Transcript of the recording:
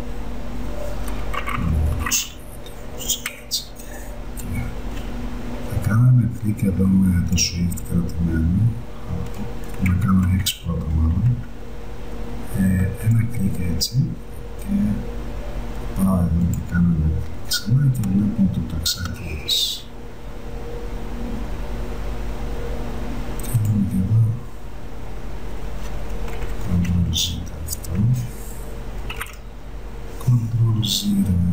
Θα κάναμε κλικ εδώ με το Shift κρατημένο, να κάνω Hex πρώτα μάλλον, ένα κλικ έτσι και πάω εδώ και κάνω ένα κλικ ξανά και βλέπουμε το ταξάκι μας. Κάνουμε και εδώ Ctrl Z αυτό, Ctrl Z